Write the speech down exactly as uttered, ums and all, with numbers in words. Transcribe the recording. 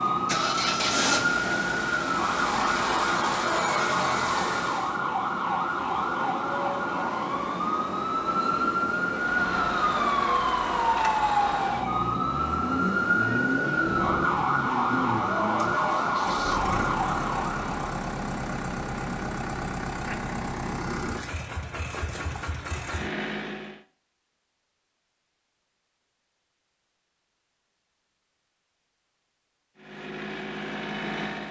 (no speech)